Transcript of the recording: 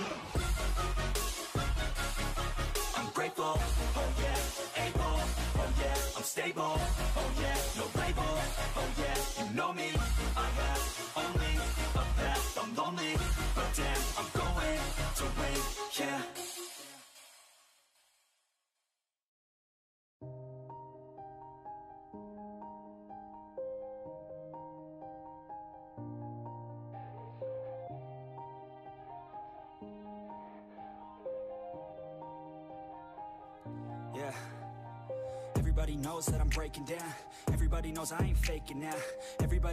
I'm grateful, oh yeah, able, oh yeah, I'm stable, oh yeah, no label, oh yeah, you know me, I have only a path, I'm lonely, but damn, I'm going to win, yeah. Everybody knows that I'm breaking down. Everybody knows I ain't faking now. Everybody